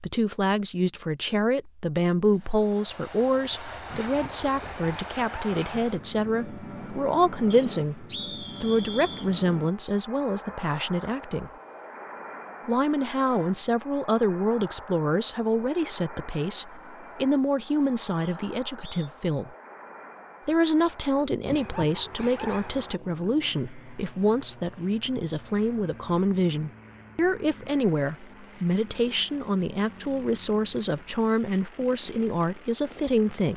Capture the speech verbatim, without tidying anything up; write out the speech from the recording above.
the two flags used for a chariot, the bamboo poles for oars, the red sack for a decapitated head, et cetera, were all convincing, through a direct resemblance as well as the passionate acting. Lyman Howe and several other world explorers have already set the pace in the more human side of the educative film. There is enough talent in any place to make an artistic revolution, if once that region is aflame with a common vision. Here, if anywhere, meditation on the actual resources of charm and force in the art is a fitting thing.